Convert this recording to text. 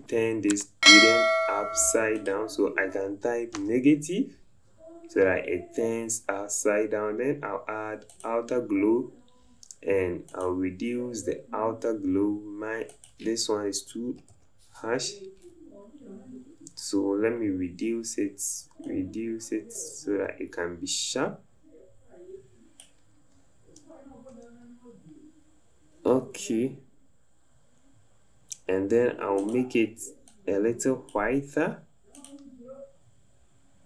turn this written upside down. So I can type negative so that it turns upside down. Then I'll add outer glow and I'll reduce the outer glow. This one is too harsh, so let me reduce it so that it can be sharp. Okay, and then I'll make it a little whiter.